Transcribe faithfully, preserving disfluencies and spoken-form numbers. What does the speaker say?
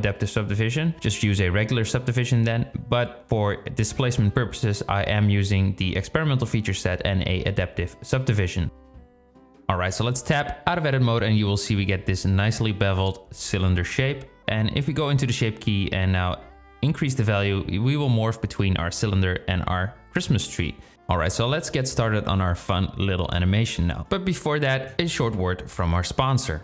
adaptive subdivision. Just use a regular subdivision then. But for displacement purposes, I am using the experimental feature set and a adaptive subdivision. All right, so let's tap out of edit mode and you will see we get this nicely beveled cylinder shape. And if we go into the shape key and now increase the value, we will morph between our cylinder and our Christmas tree. All right, so let's get started on our fun little animation now. But before that, a short word from our sponsor.